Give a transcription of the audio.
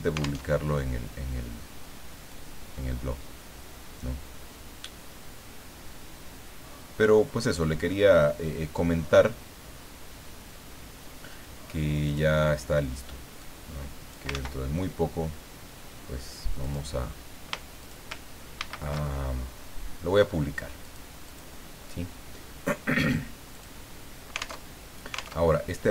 de publicarlo en el blog, ¿no? Pero pues eso, le quería comentar que ya está listo, ¿no? Que dentro de muy poco pues vamos lo voy a publicar, ¿sí? Ahora, este